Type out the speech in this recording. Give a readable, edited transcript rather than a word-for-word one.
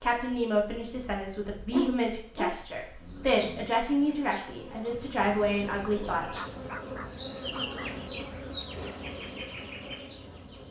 Captain Nemo finished his sentence with a vehement gesture. Then, addressing me directly, ended to drive away an ugly thought.